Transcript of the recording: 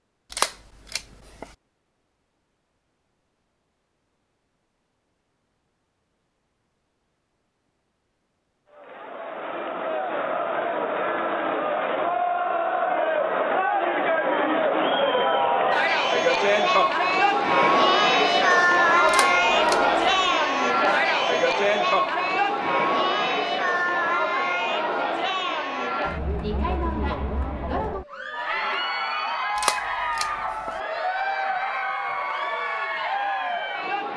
(no speech)